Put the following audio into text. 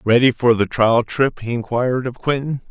"Ready for the trial trip?" he inquired of Quentin.